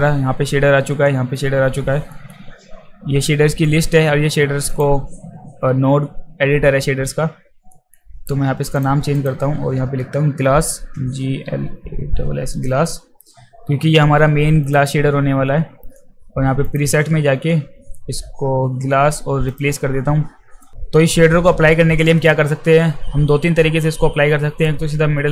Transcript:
यहाँ पे शेडर आ चुका है, यहाँ पे शेडर आ चुका है। ये शेडर्स की लिस्ट है और ये शेडर्स को नोड एडिटर है शेडर्स का। तो मैं यहाँ पे इसका नाम चेंज करता हूँ और यहाँ पे लिखता हूँ ग्लास, GLASS ग्लास, क्योंकि ये हमारा मेन ग्लास शेडर होने वाला है। और यहाँ पे प्रीसेट में जाके इसको ग्लास और रिप्लेस कर देता हूँ। तो इस शेडर को अप्लाई करने के लिए हम क्या कर सकते हैं, हम 2-3 तरीके से इसको अप्लाई कर सकते हैं। तो सीधा मिडिल